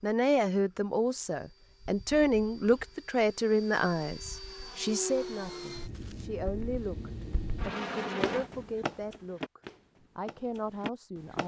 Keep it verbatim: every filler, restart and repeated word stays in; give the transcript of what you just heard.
Nanea heard them also, and turning, looked the traitor in the eyes. She said nothing, she only looked, but he could never forget that look. I care not how soon I